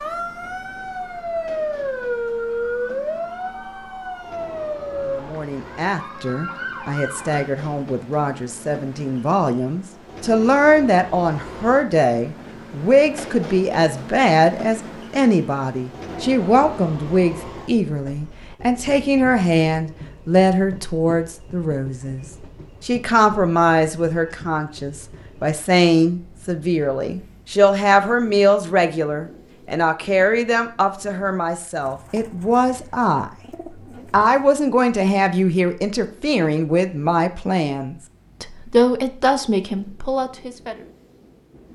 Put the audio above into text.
The morning after, I had staggered home with Roger's 17 volumes to learn that on her day, wigs could be as bad as anybody. She welcomed Wiggs eagerly and, taking her hand, led her towards the roses. She compromised with her conscience by saying severely, "She'll have her meals regular, and I'll carry them up to her myself." It was I wasn't going to have you here interfering with my plans. Though it does make him pull out his feathers.